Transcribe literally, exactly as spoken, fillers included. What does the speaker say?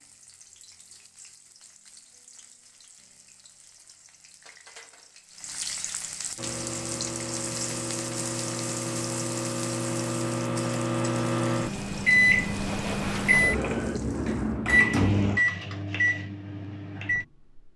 (no speech)